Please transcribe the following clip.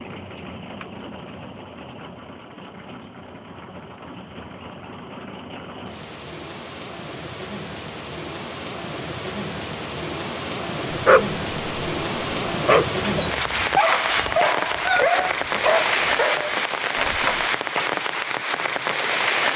(no speech)